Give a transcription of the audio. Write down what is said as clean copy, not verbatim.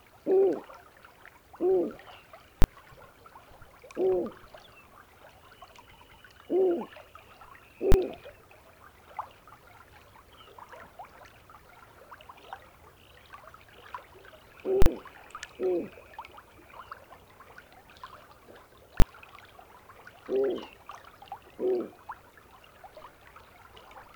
(no speech)